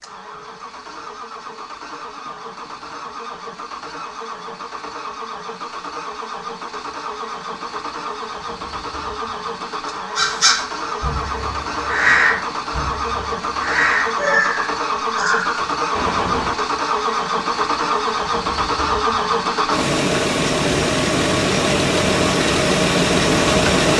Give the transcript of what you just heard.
(no speech)